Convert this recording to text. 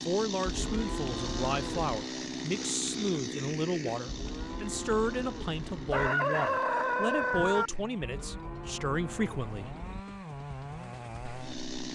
4 large spoonfuls of rye flour, mixed smooth in a little water, and stirred in a pint of boiling water. Let it boil 20 minutes, stirring frequently.